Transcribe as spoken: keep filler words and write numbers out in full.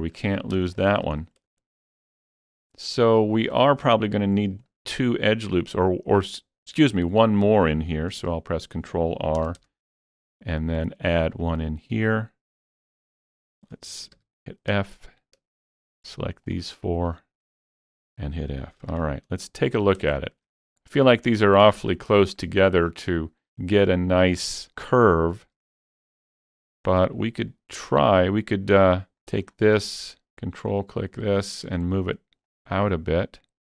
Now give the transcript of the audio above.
We can't lose that one. So we are probably going to need two edge loops, or, or excuse me, one more in here. So I'll press Control R and then add one in here. Let's hit F, select these four, and hit F. All right, let's take a look at it. I feel like these are awfully close together to get a nice curve, but we could try. We could uh, take this, Control click this, and move it out a bit.